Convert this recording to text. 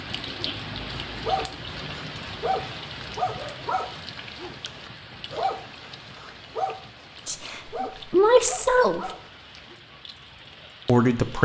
Myself. Ordered the